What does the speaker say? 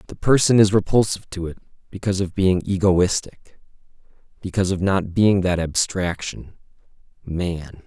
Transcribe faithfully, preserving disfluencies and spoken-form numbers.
The person is repulsive to it because of being egoistic, because of not being that abstraction, man.